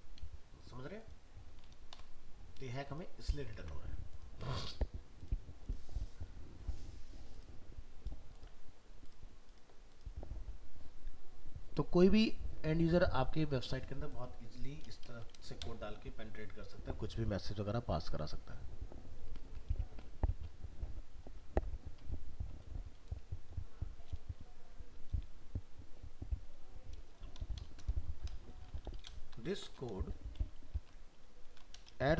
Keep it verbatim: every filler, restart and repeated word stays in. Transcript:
समझ रहे हैं? तो ये हैक हमें इसलिए रिटर्न हो रहा है। तो कोई भी एंड यूज़र आपके वेबसाइट के अंदर बहुत इजीली इस तरह से कोड डाल के पेनिट्रेट कर सकता है, कुछ भी मैसेज वगैरह पास करा सकता है। This code adds